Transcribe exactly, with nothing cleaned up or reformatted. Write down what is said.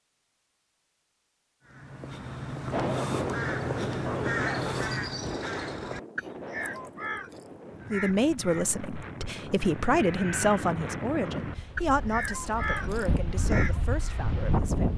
The maids were listening. If he prided himself on his origin, he ought not to stop at Rurik and disown the first founder of his family.